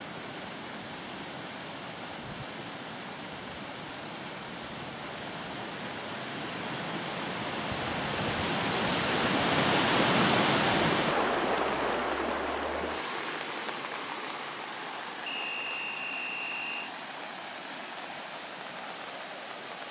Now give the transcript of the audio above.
(no speech)